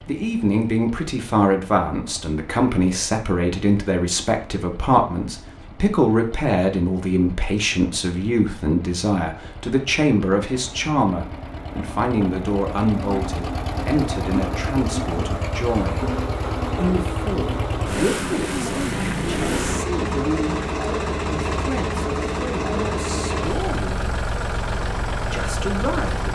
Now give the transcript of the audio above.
The evening being pretty far advanced, and the company separated into their respective apartments, Pickle repaired in all the impatience of youth and desire to the chamber of his charmer, and finding the door unbolted, entered in a transport of joy. In the fall, ripples and patches silvery threads of just arrived.